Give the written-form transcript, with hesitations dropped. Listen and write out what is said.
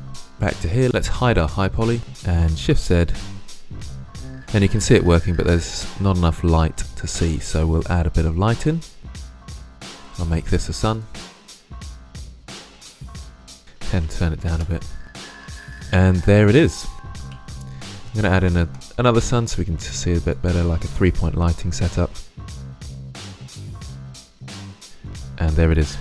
Back to here, let's hide our high poly and Shift Z. And you can see it working, but there's not enough light to see, so we'll add a bit of light in. I'll make this a sun. And turn it down a bit. And there it is. I'm going to add in another sun so we can see a bit better, like a 3-point lighting setup. And there it is.